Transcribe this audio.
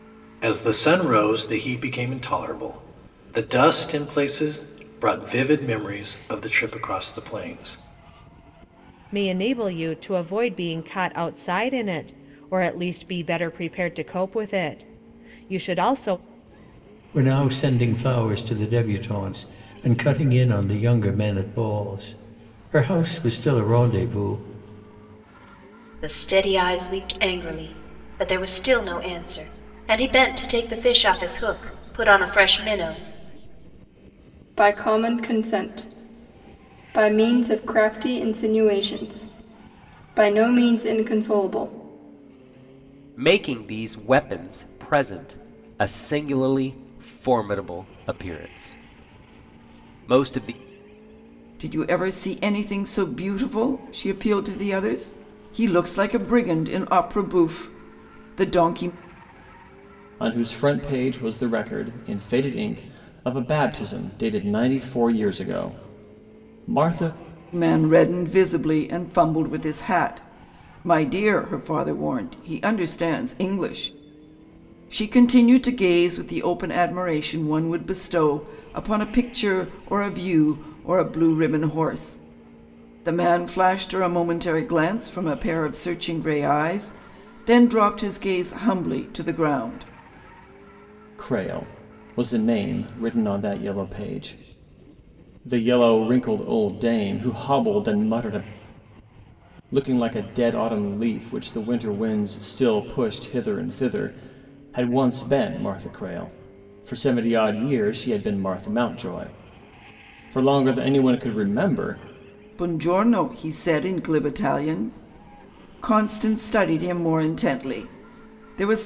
As the sun rose, the heat became intolerable. The dust, in places, brought vivid memories of the trip across the plains. May enable you to avoid being caught outside in it, or at least be better prepared to cope with it. You should also... We're now sending flowers to the debutantes and cutting in on the younger men at balls. Her house was still a rendezvous. The steady eyes leaped angrily, but there was still no answer, and he bent to take the fish off his hook, put on a fresh minnow. By common consent. By means of crafty insinuations. By no means inconsolable. Making these weapons present a singularly formidable appearance. Most of the... Did you ever see anything so beautiful? She appealed to the others. He looks like a brigand in opera bouffe. The donkey... On whose front page was the record, in faded ink, of a baptism dated 94 years ago. Martha... Man reddened visibly and fumbled with his hat. My dear, her father warned, he understands English. She continued to gaze with the open admiration one would bestow upon a picture or a view or a blue ribbon horse. The man flashed her a momentary glance from a pair of searching gray eyes, then dropped his gaze humbly to the ground. Crail was the name written on that yellow page. The yellow, wrinkled old dame who hobbled and muttered, looking like a dead autumn leaf which the winter winds still pushed hither and thither, had once been Martha Crail. For 70-odd years she had been Martha Mountjoy. For longer than anyone could remember. Buongiorno, he said in glib Italian. Constance studied him more intently. There was